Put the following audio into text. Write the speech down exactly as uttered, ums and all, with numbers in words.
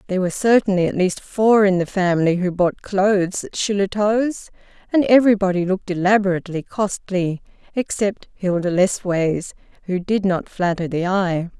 There were certainly at least four in the family who bought clothes at Schillerto's, and everybody looked elaborately costly, except Hilda Lessways, who did not flatter the eye.